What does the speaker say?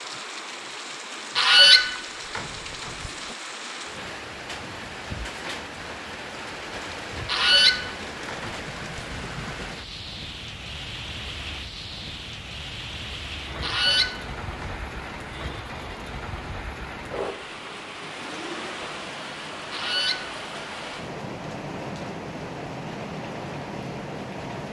(no speech)